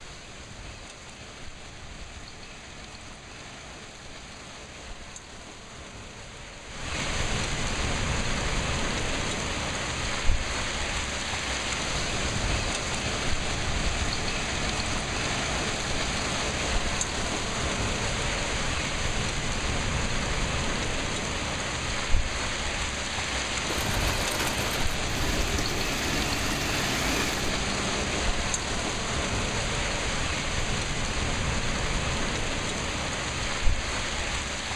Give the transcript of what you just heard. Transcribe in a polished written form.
(no speech)